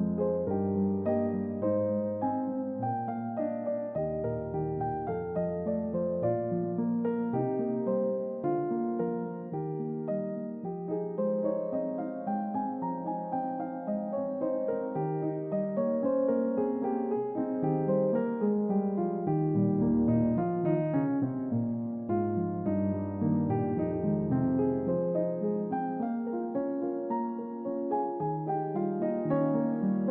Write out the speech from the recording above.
(no speech)